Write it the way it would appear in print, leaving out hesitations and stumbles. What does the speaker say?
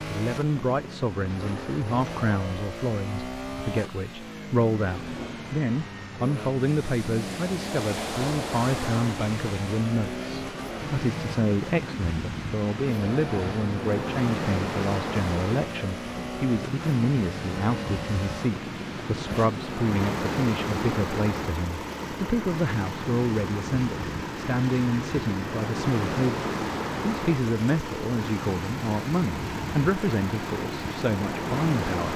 11 bright sovereigns and 3 half-crowns or florins, I forget which, rolled out. Then, unfolding the papers, I discovered 3 £5 Bank of England notes. That is to say, ex-members, for being a Liberal when the great change came at the last general election, he was ignominiously ousted from his seat, the scrubs proving up to finish a bitter place to him. The people of the House were already assembled, standing and sitting by the small table. These pieces of metal, as you call them, are money, and represent, of course, so much buying power.